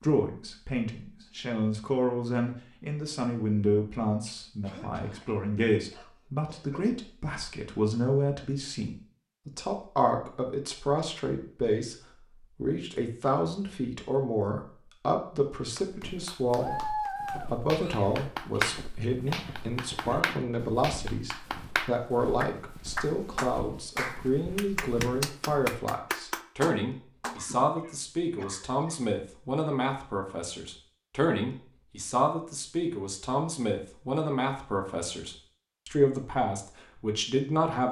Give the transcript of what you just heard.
drawings, paintings, shells, corals, and, in the sunny window, plants met my exploring gaze. But the great basket was nowhere to be seen. The top arc of its prostrate base reached 1,000 feet or more up the precipitous wall. Above it all was hidden in sparkling nebulosities that were like still clouds of greenly glimmering fireflies. Turning, he saw that the speaker was Tom Smith, one of the math professors. History of the past, which did not have